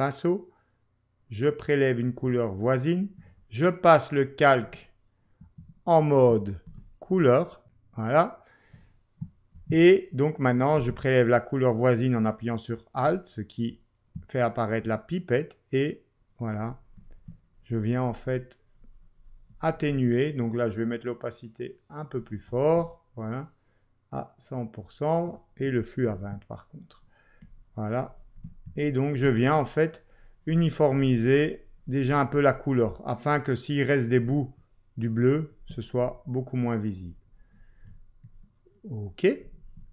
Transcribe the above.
pinceau, je prélève une couleur voisine, je passe le calque en mode couleur, voilà. Et donc maintenant, je prélève la couleur voisine en appuyant sur Alt, ce qui fait apparaître la pipette. Et voilà, je viens en fait atténuer. Donc là, je vais mettre l'opacité un peu plus fort, voilà, à 100% et le flux à 20 par contre. Voilà. Et donc, je viens en fait uniformiser déjà un peu la couleur afin que s'il reste des bouts du bleu, ce soit beaucoup moins visible. OK.